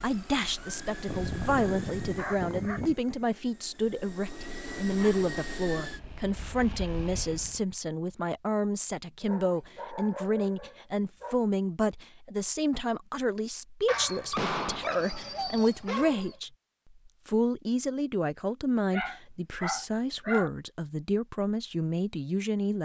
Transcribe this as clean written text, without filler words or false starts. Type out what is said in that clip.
I dashed the spectacles violently to the ground, and leaping to my feet stood erect in the middle of the floor, confronting Mrs. Simpson with my arms set akimbo and grinning and foaming, but at the same time utterly speechless with terror and with rage. Full easily do I call to mind the precise words of the dear promise you made to Eugénie